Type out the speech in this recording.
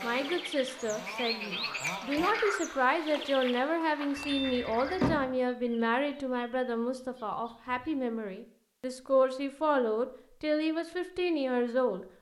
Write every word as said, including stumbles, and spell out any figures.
My good sister, said he, do not be surprised at your never having seen me all the time you have been married to my brother Mustafa of happy memory. This course he followed till he was fifteen years old,